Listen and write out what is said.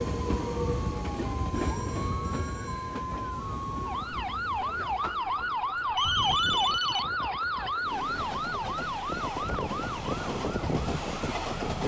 (no speech)